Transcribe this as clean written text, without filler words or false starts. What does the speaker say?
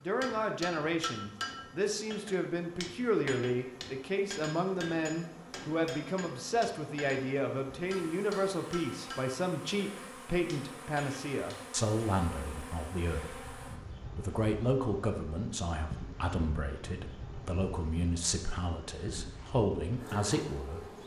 During our generation, this seems to have been peculiarly the case among the men who have become obsessed with the idea of obtaining universal peace by some cheap patent panacea. Sole landowner of the earth. With the great local governments I have adumbrated, the local municipalities holding, as it were,